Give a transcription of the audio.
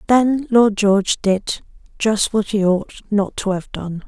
Then Lord George did just what he ought not to have done.